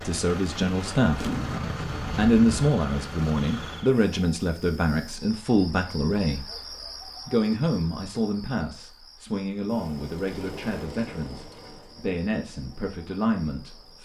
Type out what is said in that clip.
to serve as general staff. And in the small hours of the morning, the regiments left their barracks in full battle array. Going home, I saw them pass, swinging along with the regular tread of veterans, bayonets in perfect alignment,